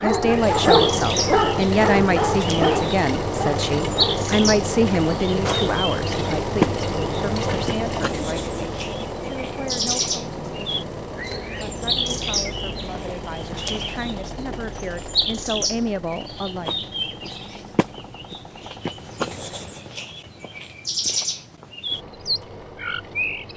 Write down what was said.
As daylight showed itself, and yet I might see him once again, said she. I might see him within these 2 hours, if I pleased, for Mr. Sandford invited me. She required no protestation, but readily followed her beloved adviser, whose kindness never appeared in so amiable a light.